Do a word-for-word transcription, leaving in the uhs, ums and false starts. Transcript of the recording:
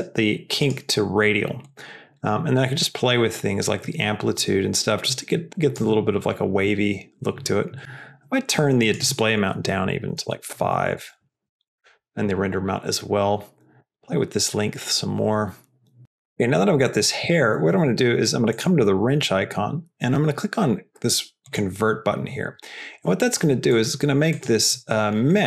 the kink to radial. Um, and then I can just play with things like the amplitude and stuff just to get, get a little bit of like a wavy look to it. I might turn the display amount down even to like five and the render amount as well. Play with this length some more. Okay, now that I've got this hair, what I'm going to do is I'm going to come to the wrench icon and I'm going to click on this convert button here. And what that's going to do is it's going to make this uh, mesh